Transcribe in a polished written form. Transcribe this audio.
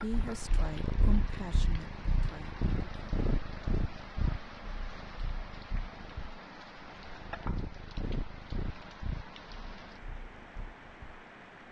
He has tried compassionate tried.